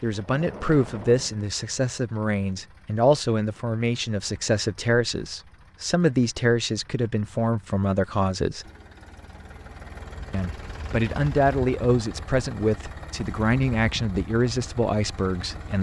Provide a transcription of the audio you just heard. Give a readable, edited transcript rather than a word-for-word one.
There is abundant proof of this in the successive moraines and also in the formation of successive terraces. Some of these terraces could have been formed from other causes, but it undoubtedly owes its present width to the grinding action of the irresistible icebergs and